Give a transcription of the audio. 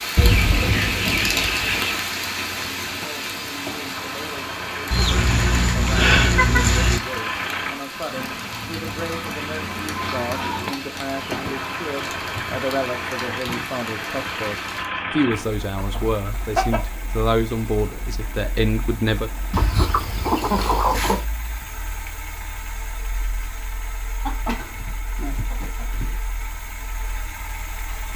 Few as those hours were, they seemed to those on board as if their end would never.